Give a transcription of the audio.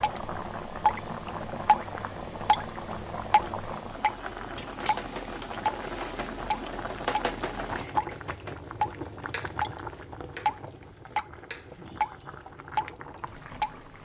(no speech)